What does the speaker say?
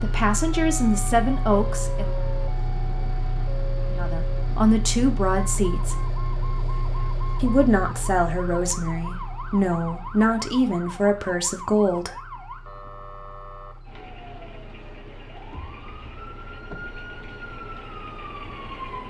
The passengers in the 7 Oaks on the 2 broad seats. He would not sell her Rosemary. No, not even for a purse of gold.